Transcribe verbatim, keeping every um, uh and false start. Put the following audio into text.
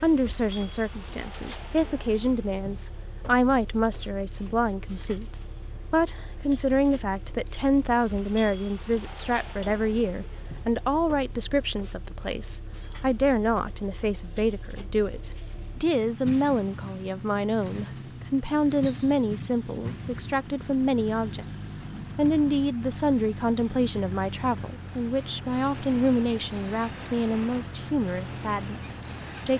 Under certain circumstances, if occasion demands, I might muster a sublime conceit. But, considering the fact that ten thousand Americans visit Stratford every year, and all write descriptions of the place, I dare not, in the face of Baedeker, do it. 'Tis a melancholy of mine own, compounded of many simples, extracted from many objects, and indeed the sundry contemplation of my travels, in which my often rumination wraps me in a most humorous sadness. J